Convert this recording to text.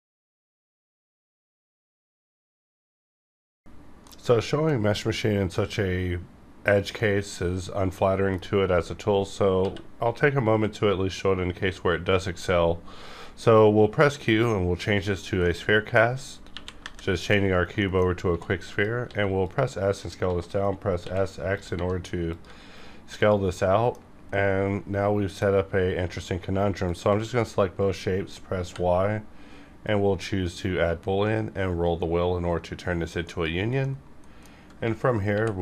So showing Mesh Machine in such a edge case is unflattering to it as a tool, so I'll take a moment to at least show it in a case where it does excel. So we'll press Q and we'll change this to a sphere cast, just changing our cube over to a quick sphere, and we'll press S and scale this down, press S, X in order to scale this out, and now we've set up a interesting conundrum. So I'm just going to select both shapes, press Y, and we'll choose to add Boolean and roll the wheel in order to turn this into a union. And from here